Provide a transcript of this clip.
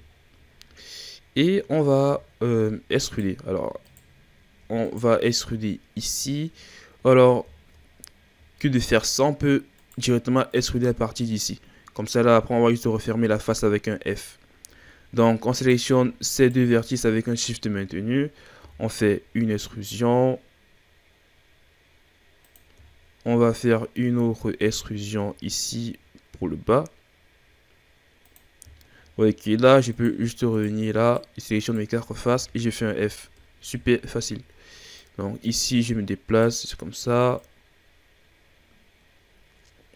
Et on va extruder. Alors, on va extruder ici. Alors, que de faire ça, on peut directement extruder à partir d'ici. Comme ça, là, après, on va juste refermer la face avec un F. Donc, on sélectionne ces deux vertices avec un Shift maintenu. On fait une extrusion. On va faire une autre extrusion ici pour le bas. Ok, là, je peux juste revenir là. Je sélectionne mes 4 faces et je fais un F. Super facile. Donc, ici, je me déplace. C'est comme ça.